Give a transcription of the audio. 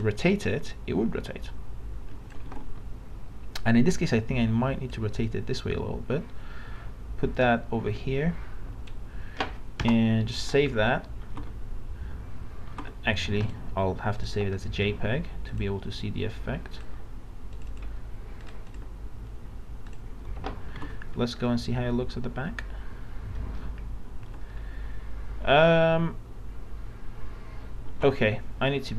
rotate it, it would rotate. And in this case, I think I might need to rotate it this way a little bit. Put that over here and just save that. Actually, I'll have to save it as a JPEG to be able to see the effect. Let's go and see how it looks at the back. Okay, I need to